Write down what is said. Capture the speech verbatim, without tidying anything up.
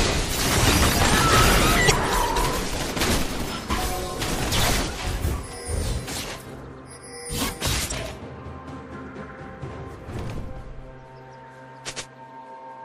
(no speech)